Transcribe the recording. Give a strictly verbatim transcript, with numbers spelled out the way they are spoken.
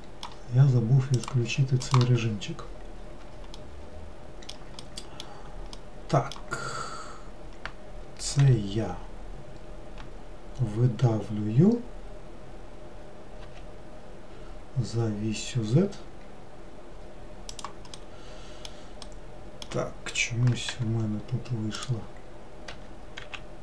Я забув відключити цей режимчик. Так. Це я видавлюю за вісю Z. Так, чомусь у мене тут вийшло